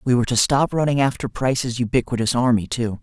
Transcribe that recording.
We were to stop running after Price's ubiquitous army, too.